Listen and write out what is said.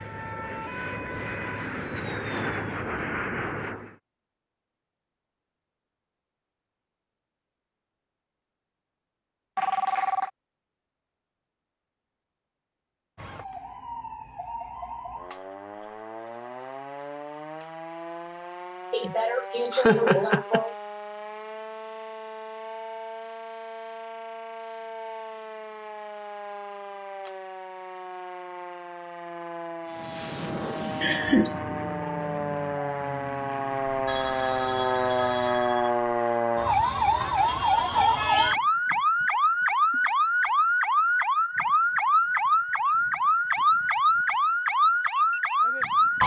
A better future for Blackboard.